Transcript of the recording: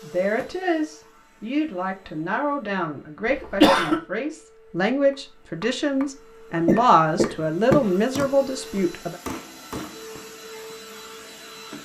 There it is. You'd like to narrow down a great question of race, language, traditions, and laws to a little miserable dispute about